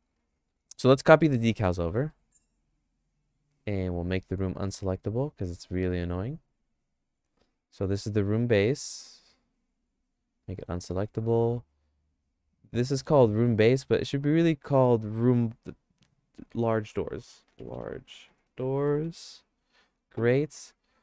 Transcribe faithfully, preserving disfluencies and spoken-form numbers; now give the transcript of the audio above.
So let's copy the decals over. And we'll make the room unselectable because it's really annoying. So this is the room base. Make it unselectable. This is called room base, but it should be really called room large doors. Large doors. Great.